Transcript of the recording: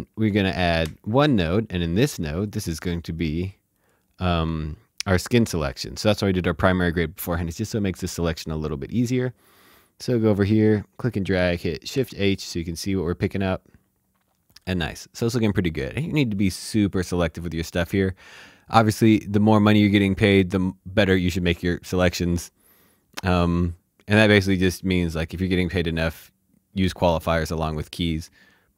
we're going to add one node. And in this node, this is going to be our skin selection. So that's why we did our primary grade beforehand. It's just so it makes the selection a little bit easier. So go over here, click and drag, hit Shift H so you can see what we're picking up. And nice. So it's looking pretty good. And you need to be super selective with your stuff here. Obviously, the more money you're getting paid, the better you should make your selections. And that basically just means like if you're getting paid enough, use qualifiers along with keys.